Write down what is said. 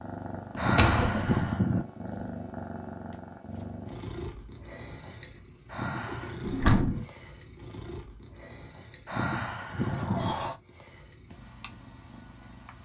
(no speech)